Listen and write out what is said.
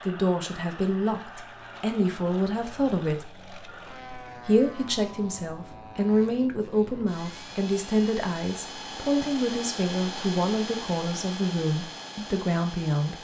The door should have been locked. Andy4 would have thought of it. Here he checked himself, and remained with open mouth and distended eyes, pointing with his finger to one of the corners of the room, the ground beyond.